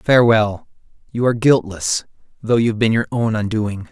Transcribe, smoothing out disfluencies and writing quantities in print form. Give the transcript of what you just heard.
Farewell. You are guiltless, though you've been your own undoing.